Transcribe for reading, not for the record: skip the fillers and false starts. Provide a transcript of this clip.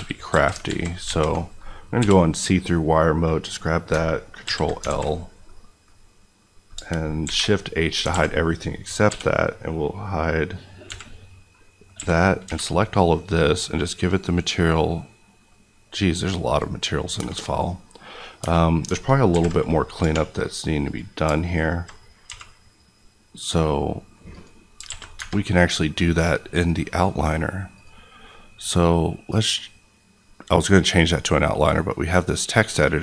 to be crafty. So I'm going to go on see-through wire mode. Just grab that, Control L, and Shift H to hide everything except that, and we'll hide that and select all of this and just give it the material. Geez, there's a lot of materials in this file. There's probably a little bit more cleanup that's needing to be done here. So we can actually do that in the outliner. So I was going to change that to an outliner, but we have this text editor